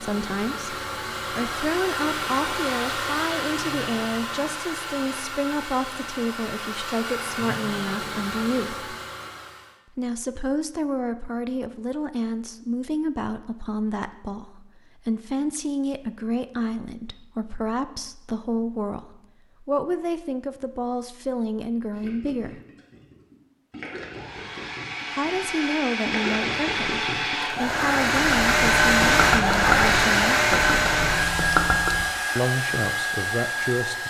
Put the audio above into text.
sometimes, are thrown up off the earth high into the air just as things spring up off the table if you strike it smartly enough underneath. Now suppose there were a party of little ants moving about upon that ball, and fancying it a great island, or perhaps the whole world. What would they think of the ball's filling and growing bigger? How does he know that we might hurt him? And how again does he not know that we shall not hurt him? Long shouts of rapturous